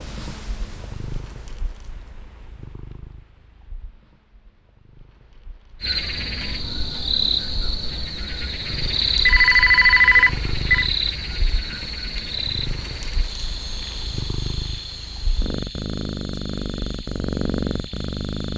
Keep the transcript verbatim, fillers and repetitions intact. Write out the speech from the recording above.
(no speech)